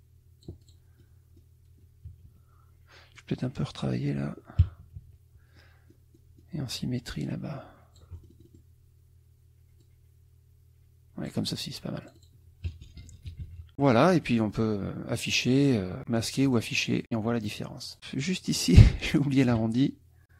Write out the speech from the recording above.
Je vais peut-être un peu retravailler là. Et en symétrie là-bas. Ouais, comme ceci, c'est pas mal. Voilà, et puis on peut afficher, masquer ou afficher, et on voit la différence. Juste ici, j'ai oublié l'arrondi.